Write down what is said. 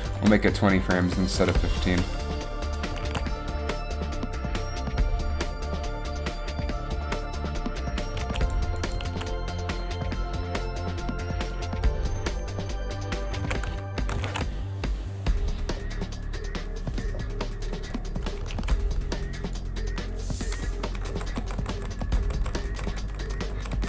We'll make it 20 frames instead of 15.